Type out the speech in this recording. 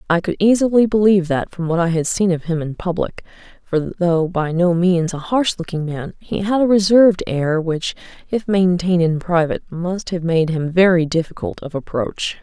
I could easily believe that from what I had seen of him in public, for though by no means a harsh-looking man, he had a reserved air which, if maintained in private, must have made him very difficult of approach.